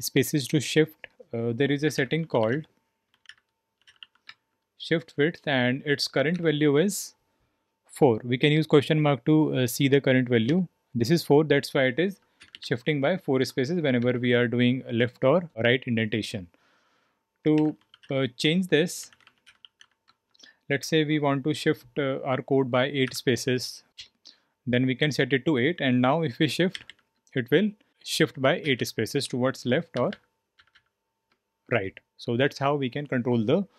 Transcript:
spaces to shift, there is a setting called shift width, and its current value is 4. We can use question mark to see the current value. This is 4, that's why it is shifting by 4 spaces whenever we are doing left or right indentation. To change this, let's say we want to shift our code by 8 spaces, then we can set it to 8, and now if we shift, it will shift by 8 spaces towards left or right. So that's how we can control the